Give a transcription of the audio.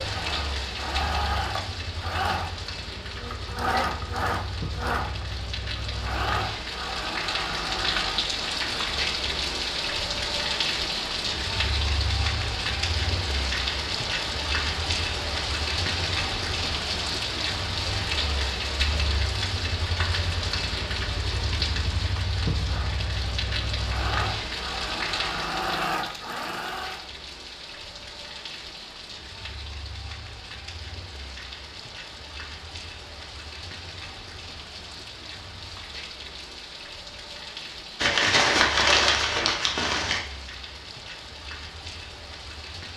(no speech)